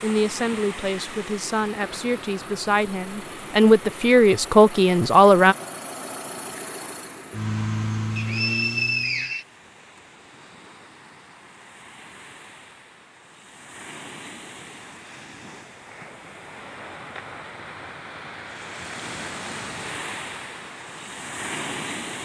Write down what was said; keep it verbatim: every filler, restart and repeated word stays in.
in the assembly place with his son Apsyrtus beside him, and with the furious Colchians all around.